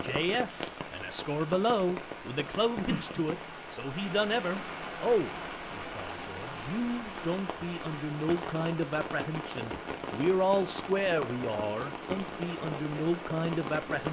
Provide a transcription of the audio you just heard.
JF, and a score below, with a clove hitched to it, so he done ever. Oh, replied George, you don't be under no kind of apprehension. We're all square, we are. Don't be under no kind of apprehension.